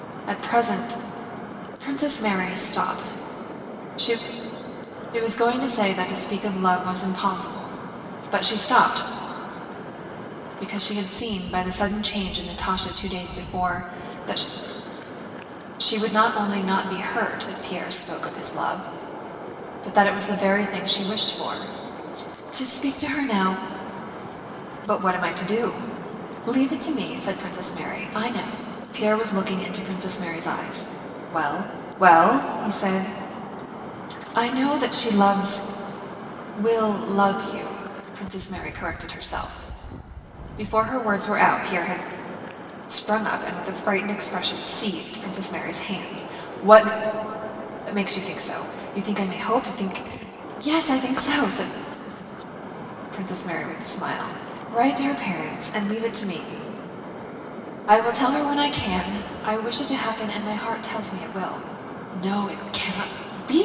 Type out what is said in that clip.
At present, Princess Mary stopped. She was going to say that to speak of love was impossible, but she stopped, because she had seen by the sudden change in Natasha 2 days before that she would not only not be hurt if Pierre spoke of his love, but that it was the very thing she wished for. To speak to her now. But what am I to do? Leave it to me, said Princess Mary. I know. Pierre was looking into Princess Mary's eyes. Well, he said. I know that she will love you, Princess Mary corrected herself. Before her words were out, Pierre had sprung up and with a frightened expression seized Princess Mary's hand. What makes you think so? You think I may hope? You think... Yes, I think so, said Princess Mary with a smile. Write to her parents and leave it to me. I will tell her when I can. I wish it to happen and my heart tells me it will. No, it cannot